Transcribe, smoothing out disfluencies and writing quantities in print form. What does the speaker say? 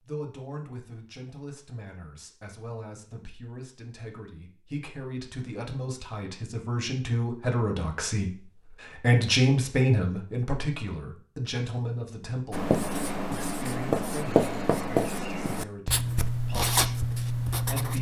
Though adorned with the gentlest manners, as well as the purest integrity, he carried to the utmost height his aversion to heterodoxy. And James Bainham, in particular, the gentleman of the Temple,